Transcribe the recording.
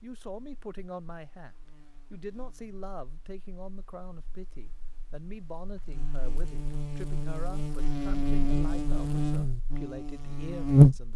You saw me putting on my hat. You did not see Love taking on the crown of pity, and me bonneting her with it, tripping her up and trampling the life out of her circulated earrings and